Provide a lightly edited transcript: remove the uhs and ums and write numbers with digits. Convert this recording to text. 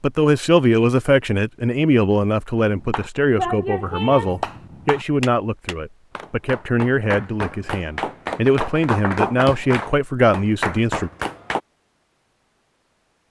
But though his Sylvia was affectionate and amiable enough to let him put the stereoscope over her muzzle, yet she would not look through it, but kept turning her head to lick his hand, and it was plain to him that now she had quite forgotten the use of the instrument.